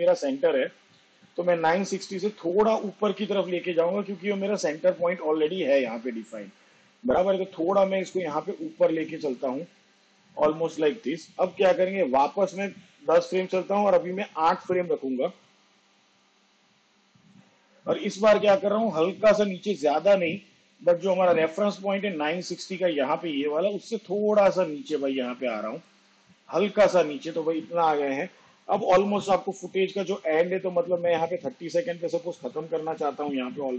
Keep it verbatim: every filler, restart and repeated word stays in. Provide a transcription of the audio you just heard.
मेरा सेंटर है, तो मैं नाइन सिक्सटी से थोड़ा ऊपर की तरफ लेके जाऊंगा क्योंकि ये मेरा सेंटर पॉइंट ऑलरेडी है यहाँ पे डिफाइन, बराबर है। तो थोड़ा मैं इसको यहाँ पे ऊपर लेके चलता हूँ, ऑलमोस्ट लाइक दिस। अब क्या करेंगे, वापस मैं दस फ्रेम चलता हूँ और अभी मैं आठ फ्रेम रखूंगा। और इस बार क्या कर रहा हूँ, हल्का सा नीचे, ज्यादा नहीं, बट जो हमारा रेफरेंस पॉइंट है नाइन सिक्सटी का यहाँ पे ये वाला, उससे थोड़ा सा नीचे भाई यहाँ पे आ रहा हूँ, हल्का सा नीचे। तो भाई इतना आ गए हैं। अब ऑलमोस्ट आपको फुटेज का जो एंड है, तो मतलब मैं यहाँ पे थर्टी सेकेंड पे सपोज खत्म करना चाहता हूँ यहाँ पे।